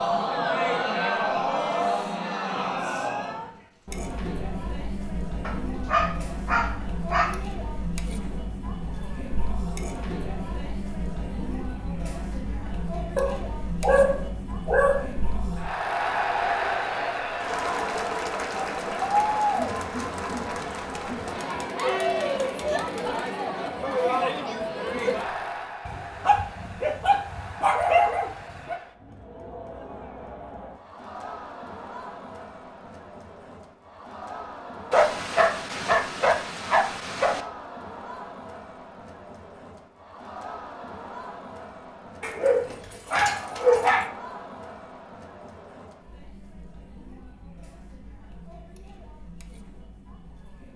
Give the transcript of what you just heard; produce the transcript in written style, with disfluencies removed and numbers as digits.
(no speech)